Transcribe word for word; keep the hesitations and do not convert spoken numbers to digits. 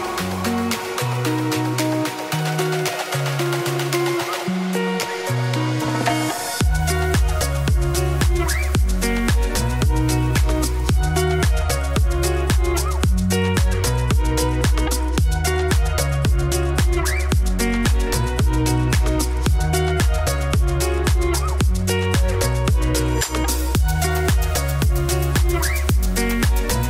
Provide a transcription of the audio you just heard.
(no speech)